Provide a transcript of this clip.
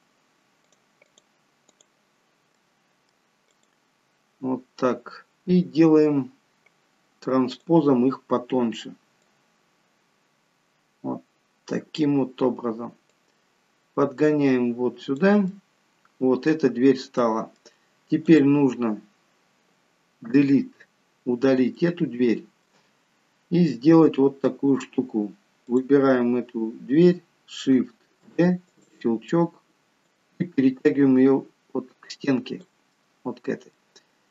Вот так. И делаем транспозом их потоньше. Вот таким вот образом. Подгоняем вот сюда. Вот эта дверь стала. Теперь нужно Delete, удалить эту дверь. И сделать вот такую штуку. Выбираем эту дверь. Shift-D. Щелчок. И перетягиваем ее вот к стенке. Вот к этой.